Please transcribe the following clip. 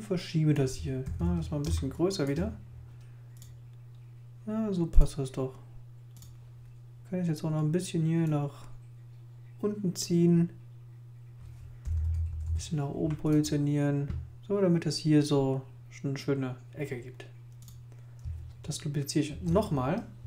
verschiebe das hier. Ich mache das mal ein bisschen größer wieder. Ja, so passt das doch. Kann ich jetzt auch noch ein bisschen hier nach unten ziehen. Ein bisschen nach oben positionieren. So, damit das hier so schon eine schöne Ecke gibt. Das dupliziere ich nochmal.